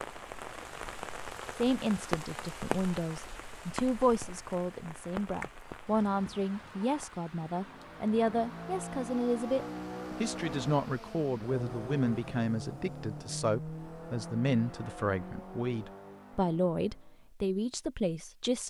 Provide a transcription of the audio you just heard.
Same instant of different windows, and 2 voices called in the same breath, one answering, "Yes, godmother," and the other, "Yes, cousin Elizabeth." History does not record whether the women became as addicted to soap as the men to the fragrant weed. By Lloyd, they reached the place just